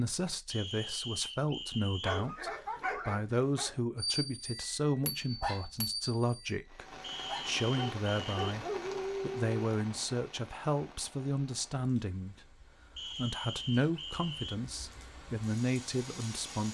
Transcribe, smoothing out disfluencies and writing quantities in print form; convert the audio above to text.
The necessity of this was felt, no doubt, by those who attributed so much importance to logic, showing thereby that they were in search of helps for the understanding, and had no confidence in the native and